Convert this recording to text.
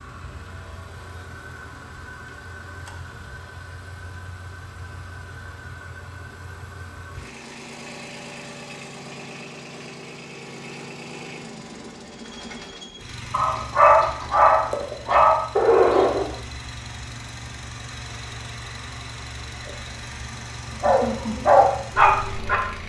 (no speech)